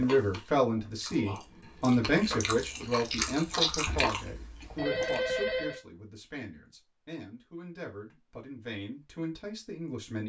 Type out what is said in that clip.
river fell into the sea, on the banks of which dwelt the Anthropophagi, who had fought so fiercely with the Spaniards, and who endeavored, but in vain, to entice the Englishmen